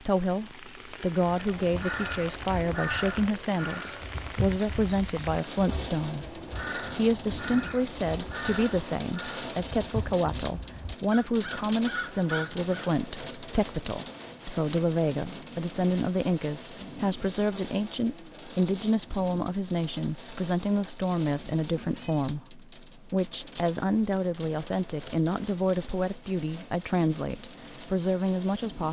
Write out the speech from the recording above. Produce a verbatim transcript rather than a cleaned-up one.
Tohil, the god who gave the Quiches fire by shaking his sandals, was represented by a flint stone. He is distinctly said to be the same as Quetzalcoatl, one of whose commonest symbols was a flint, Tecpatl. So de la Vega, a descendant of the Incas, has preserved an ancient indigenous poem of his nation presenting the storm myth in a different form, which, as undoubtedly authentic and not devoid of poetic beauty, I translate, preserving as much as possible